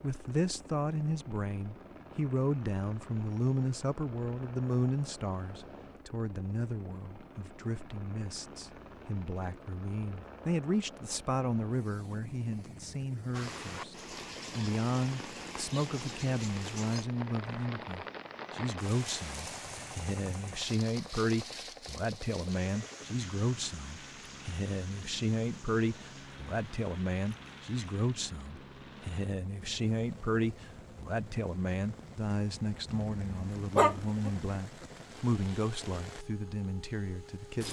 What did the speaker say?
With this thought in his brain, he rode down from the luminous upper world of the moon and stars toward the netherworld of drifting mists and black ravine. They had reached the spot on the river where he had seen her first, and beyond, the smoke of the cabin was rising above the Indigo. She's growed some. Yeah, if she ain't pretty, well, I'd tell a man. She's growed some. Yeah, if she ain't pretty, well, I'd tell a man. She's growed some. Yeah, if she ain't pretty, well, I'd tell a man. Dies next morning on the little woman in black, moving ghost-like through the dim interior to the kitchen.